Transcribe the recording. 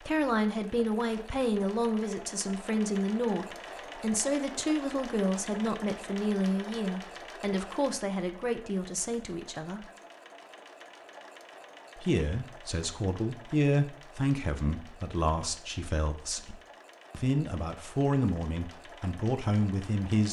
Caroline had been away paying a long visit to some friends in the north, and so the two little girls had not met for nearly a year, and of course they had a great deal to say to each other. "Here," said Squaddle, "here, thank heaven, at last she fell asleep. Within about 4 in the morning, and brought home with him his